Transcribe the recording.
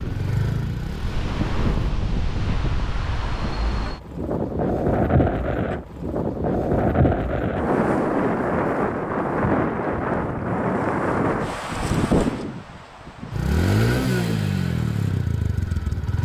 (no speech)